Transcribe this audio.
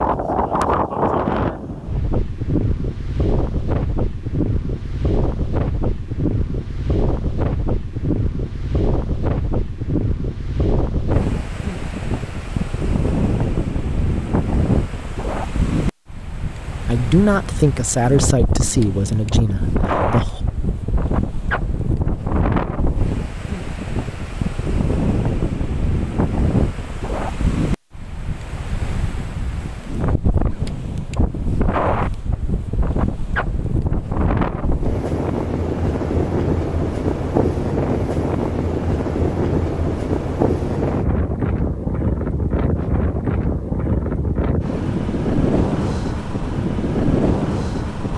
I do not think a sadder sight to see was in Aegina.